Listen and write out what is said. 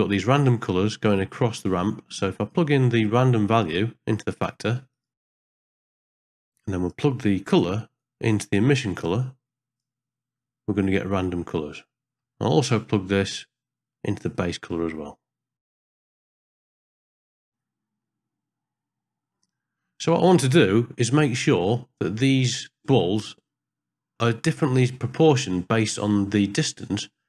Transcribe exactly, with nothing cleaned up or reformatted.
got these random colours going across the ramp. So if I plug in the random value into the factor, and then we'll plug the colour into the emission colour, we're going to get random colours. I'll also plug this into the base colour as well. So what I want to do is make sure that these balls are differently proportioned based on the distance